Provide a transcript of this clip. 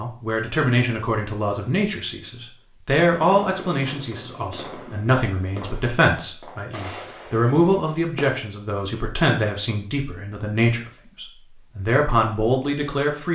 where determination according to laws of nature ceases, there all explanation ceases also, and nothing remains but defense, i.e., the removal of the objections of those who pretend to have seen deeper into the nature of things, and thereupon boldly declare freely